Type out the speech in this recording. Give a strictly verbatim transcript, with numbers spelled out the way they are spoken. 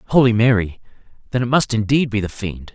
Holy Mary, then it must indeed be the fiend.